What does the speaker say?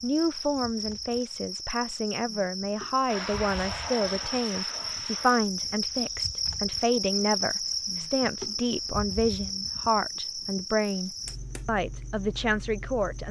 New forms and faces, passing ever, may hide the one I still retain, defined and fixed, and fading never, stamped deep on vision, heart, and brain. Light of the Chancery Court